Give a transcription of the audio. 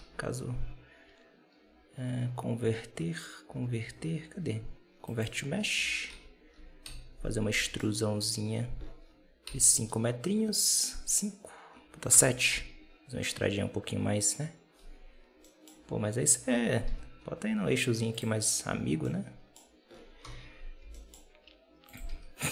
caso converter, cadê? Convert mesh, fazer uma extrusãozinha de 5 metrinhos, 5, botar 7, fazer uma estradinha um pouquinho mais, né? Pô, mas aí você bota aí no eixozinho aqui mais amigo, né?